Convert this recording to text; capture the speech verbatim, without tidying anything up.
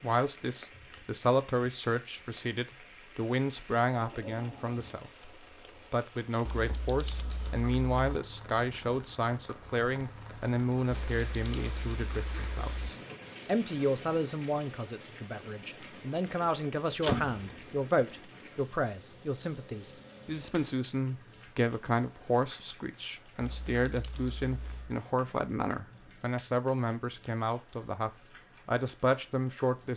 Whilst this desultory search proceeded, the wind sprang up again from the south, but with no great force, and meanwhile the sky showed signs of clearing and the moon appeared dimly through the drifting clouds. Empty your cellars and wine closets of the beverage, and then come out and give us your hand, your vote, your prayers, your sympathies. Missus Bensusan gave a kind of hoarse screech, and stared at Lucian in a horrified manner. When several members came out of the hut, I dispatched them shortly